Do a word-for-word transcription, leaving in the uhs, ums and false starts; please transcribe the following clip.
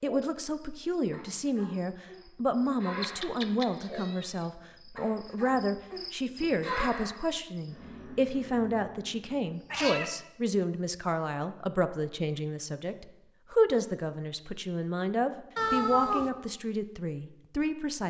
It would look so peculiar to see me here, but Mamma was too unwell to come herself, or rather, she feared Papa's questioning if he found out that she came. Joyce," resumed Miss Carlyle, abruptly changing the subject, "who does the governess put you in mind of? Be walking up the street at three. Three precisely.